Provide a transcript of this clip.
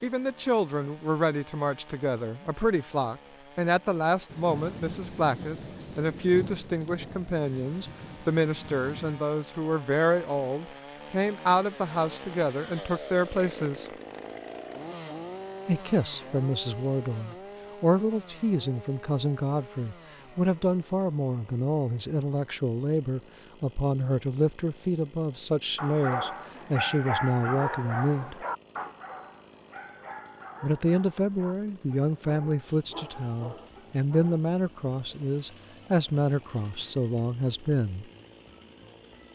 Even the children were ready to march together, a pretty flock, and at the last moment Mrs. Blackett and a few distinguished companions, the ministers and those who were very old, came out of the house together and took their places. A kiss from Mrs. Wardour, or a little teasing from Cousin Godfrey, would have done far more than all his intellectual labor upon her to lift her feet above such snares as she was now walking amid. But at the end of February the young family flits to town, and then the Manor Cross is as Manor Cross so long has been.